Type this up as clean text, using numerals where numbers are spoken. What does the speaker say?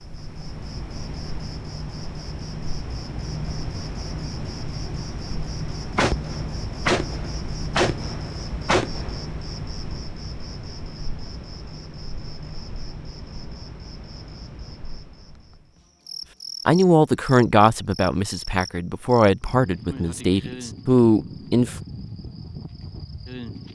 I knew all the current gossip about Mrs. Packard before I had parted with Ms. Davies, who,